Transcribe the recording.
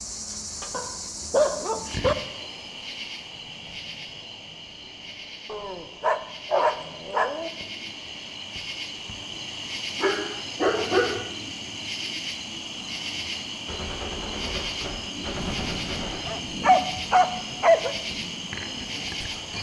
(no speech)